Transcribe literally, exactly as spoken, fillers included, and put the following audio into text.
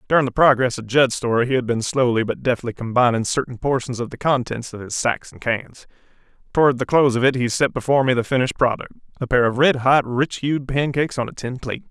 During the progress of Judd's story, he had been slowly but deftly combining certain portions of the contents of his sacks and cans. Toward the close of it, he set before me the finished product, a pair of red-hot, rich-hued pancakes on a tin plate.